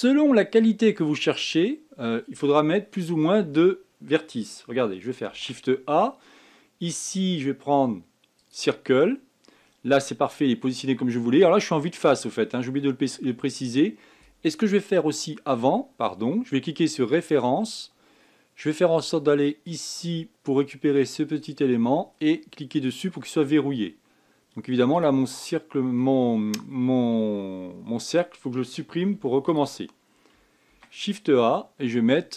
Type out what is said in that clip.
Selon la qualité que vous cherchez, il faudra mettre plus ou moins de vertices. Regardez, je vais faire Shift A. Ici, je vais prendre Circle. Là, c'est parfait, il est positionné comme je voulais. Alors là, je suis en vue de face, au fait. J'ai oublié de le préciser. Et ce que je vais faire aussi avant, je vais cliquer sur Référence. Je vais faire en sorte d'aller ici pour récupérer ce petit élément et cliquer dessus pour qu'il soit verrouillé. Donc évidemment, là, mon cercle, il faut que je le supprime pour recommencer. Shift A et je vais mettre